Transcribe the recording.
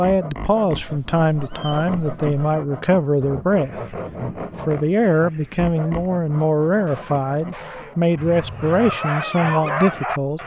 I had to pause from time to time that they might recover their breath, for the air, becoming more and more rarefied, made respiration somewhat difficult